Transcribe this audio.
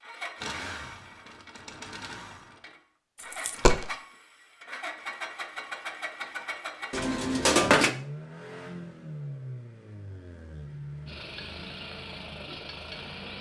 (no speech)